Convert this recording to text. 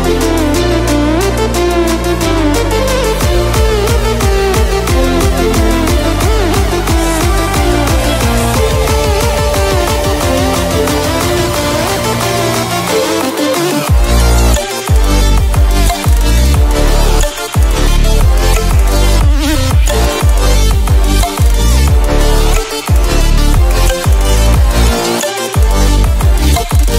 (no speech)